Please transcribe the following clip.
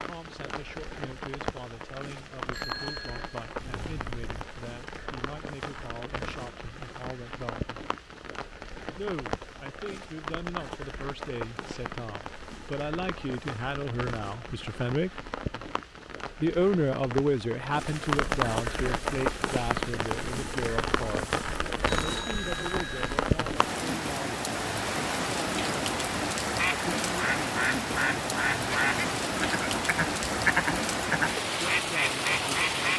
Comms at the short notice while the telling of the proposed long flight has intimated that he might make a call in Shopton if all went well. "No, I think we've done enough for the first day," said Tom. "But I'd like you to handle her now, Mr. Fenwick." The owner of the Whizzer happened to look down through a plate glass window in the floor of the car. The speed of the Whizzer was not